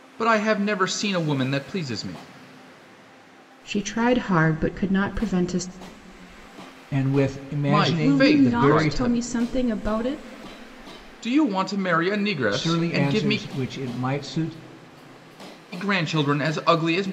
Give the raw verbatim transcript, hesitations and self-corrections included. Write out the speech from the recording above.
but I have never seen a woman that pleases me. She tried hard, but could not prevent us. And with imagining My faith, the very tell me something about it. Do you want to marry a negress and give me which it might suit grandchildren as ugly as